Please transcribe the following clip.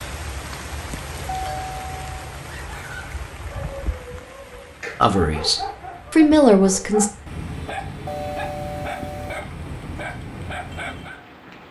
Ovaries. Jeffrey Miller was